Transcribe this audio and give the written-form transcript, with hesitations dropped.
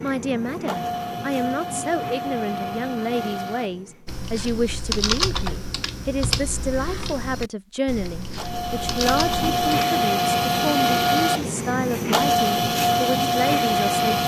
My dear madam, I am not so ignorant of young ladies' ways as you wish to believe me. It is this delightful habit of journaling which largely contributes to form the easy style of writing for which ladies are so